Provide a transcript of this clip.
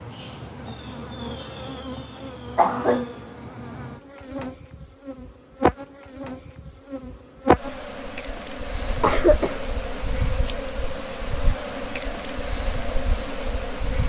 (no speech)